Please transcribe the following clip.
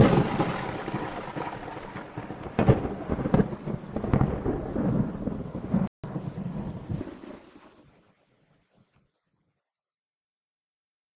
(no speech)